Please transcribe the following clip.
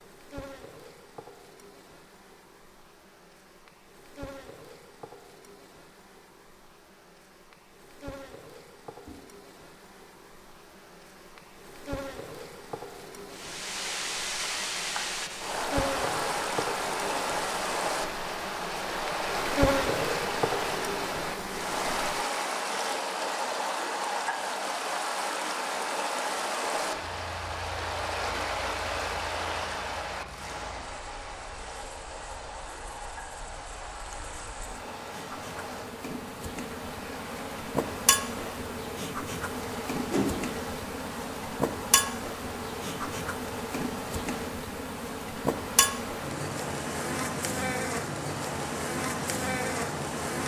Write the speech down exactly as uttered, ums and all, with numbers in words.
(no speech)